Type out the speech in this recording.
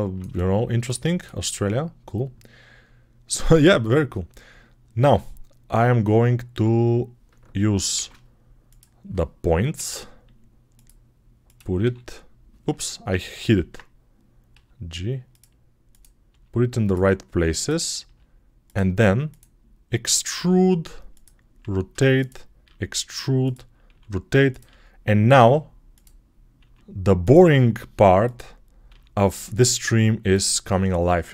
you know, interesting. Australia, cool. So yeah, very cool. Now I am going to use the points, put it, oops, I hit it, G, put it in the right places, and then extrude, rotate, extrude, rotate, and now the boring part of this stream is coming alive.